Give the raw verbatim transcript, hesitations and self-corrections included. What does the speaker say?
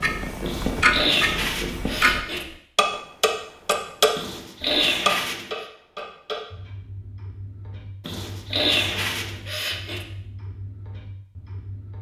(no speech)